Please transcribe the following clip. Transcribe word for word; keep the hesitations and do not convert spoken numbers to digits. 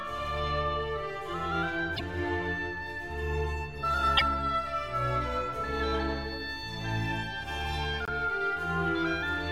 (no speech)